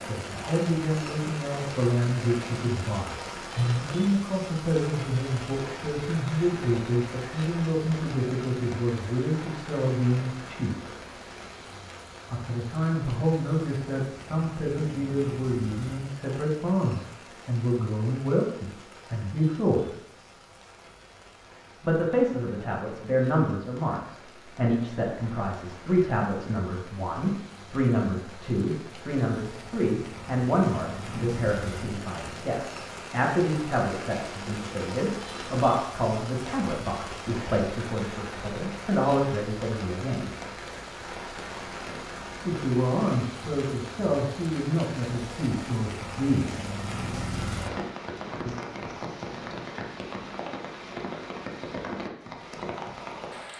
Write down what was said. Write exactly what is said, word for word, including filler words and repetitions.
Every generation now for land which you can buy. Being concentrated in the book places new pages that even though the difficulties were willing to sell being cheap. After a time, Pahom noticed that some peasant dealers were using separate farms and were growing wealthy, and he thought. But the faces of the tablets bear numbers or marks, and each set comprises three tablets numbered one, three numbered two, three numbered three, and one mark with heretics by steps. After these tablet sets have been shaded, a box called the tablet box is placed before the first player, and all is ready for the real game. If you are unspurred yourself, you will not let us see your free.